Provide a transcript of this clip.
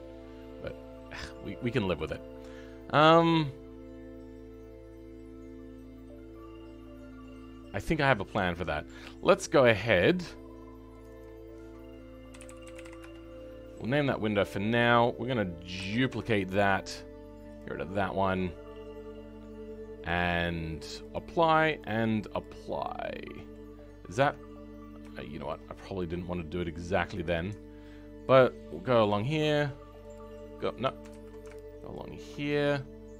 But we can live with it. I think I have a plan for that. Let's go ahead. We'll name that window for now. We're going to duplicate that. Get rid of that one. And apply and apply. Is that... you know what? I probably didn't want to do it exactly then. But we'll go along here. No. Go along here.